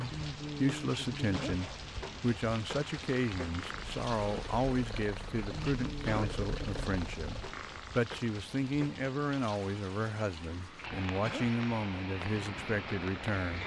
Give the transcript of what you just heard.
useless attention, which on such occasions sorrow always gives to the prudent counsel of friendship. But she was thinking ever and always of her husband, and watching the moment of his expected return.